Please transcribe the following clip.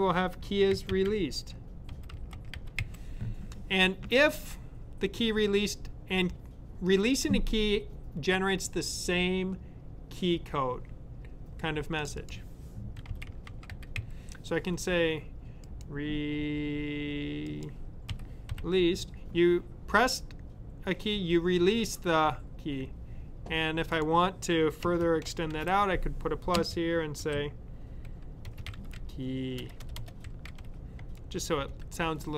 we'll have key is released. And if the key released and releasing a key generates the same key code kind of message. So I can say released. You pressed a key, you release the key. And if I want to further extend that out, I could put a plus here and say key, just so it sounds a little